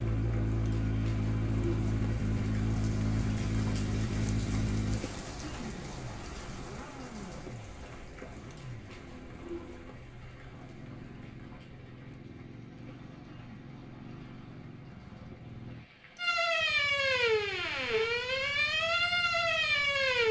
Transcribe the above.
(no speech)